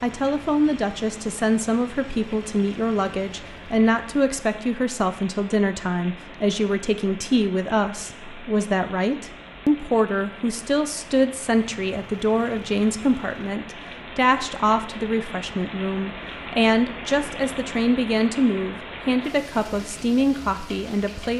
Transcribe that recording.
I telephoned the Duchess to send some of her people to meet your luggage and not to expect you herself until dinner time, as you were taking tea with us. Was that right?" The porter, who still stood sentry at the door of Jane's compartment, dashed off to the refreshment room, and, just as the train began to move, handed a cup of steaming coffee and a plate